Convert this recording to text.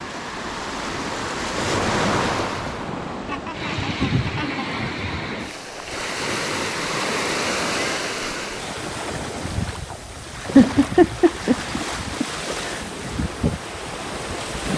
(no speech)